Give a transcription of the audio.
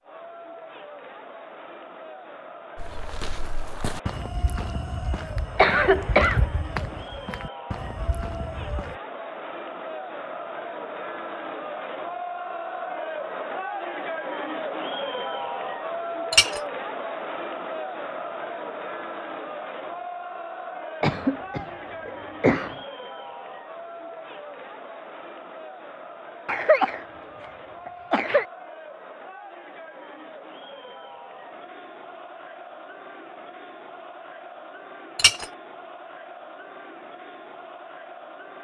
(no speech)